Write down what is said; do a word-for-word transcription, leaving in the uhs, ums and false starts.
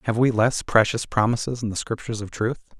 Have we less precious promises in the scriptures of truth?